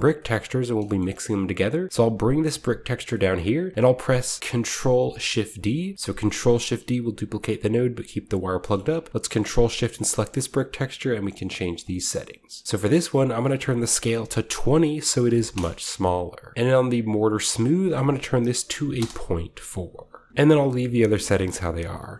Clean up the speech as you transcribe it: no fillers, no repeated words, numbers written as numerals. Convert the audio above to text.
brick textures and we'll be mixing them together. So I'll bring this brick texture down here and I'll press Control-Shift-D. So Control-Shift-D will duplicate the node but keep the wire plugged up. Let's Control-Shift and select this brick texture and we can change these settings. So for this one, I'm going to turn the scale to 20 so it is much smaller. And on the mortar smooth, I'm going to turn this to a 0.4. And then I'll leave the other settings how they are.